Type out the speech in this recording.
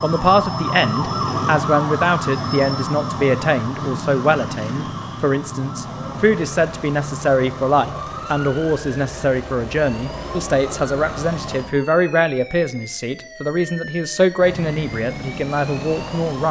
On the path of the end, as when without it the end is not to be attained or so well attained, for instance, food is said to be necessary for life, and a horse is necessary for a journey, the States has a representative who very rarely appears in his seat, for the reason that he is so great an inebriate that he can neither walk nor run.